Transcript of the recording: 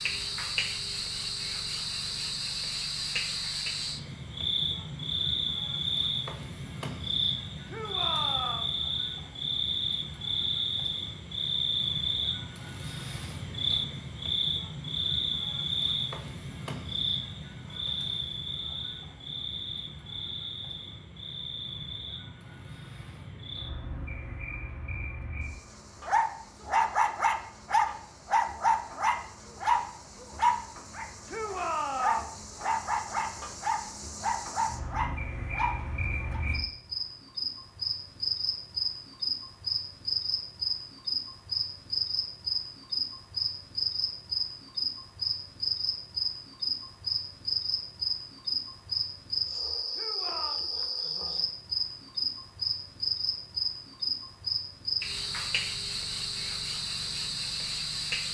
(no speech)